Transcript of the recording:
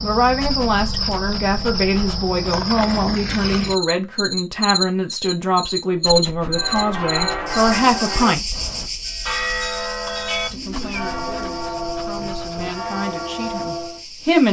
Arriving at the last corner, Gaffer bade his boy go home while he turned into a red-curtained tavern that stood dropsically bulging over the causeway for half a pint. To complain of the wickedness and proneness of mankind to cheat him.